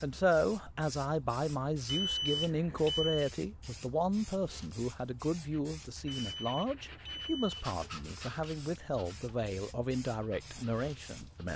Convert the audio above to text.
And so, as I by my Zeus given incorporeity was the one person who had a good view of the scene at large, you must pardon me for having withheld the veil of indirect narration.